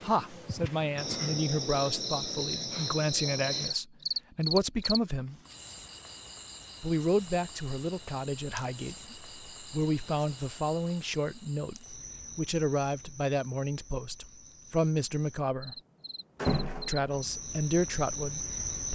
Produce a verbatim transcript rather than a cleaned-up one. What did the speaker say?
"Ha!" said my aunt, knitting her brows thoughtfully, and glancing at Agnes. "And what's become of him?" We rode back to her little cottage at Highgate, where we found the following short note, which had arrived by that morning's post: "From Mister Micawber. "Traddles and dear Trotwood.